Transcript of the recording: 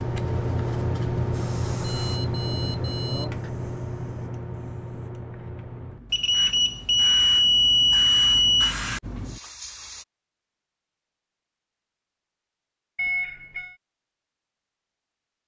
(no speech)